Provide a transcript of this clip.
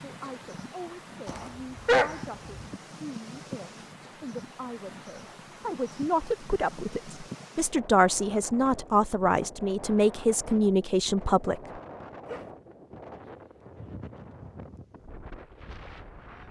I shall always say you my daughter to me ill, and if I were her, I would not have put up with it. Mr. Darcy has not authorized me to make his communication public.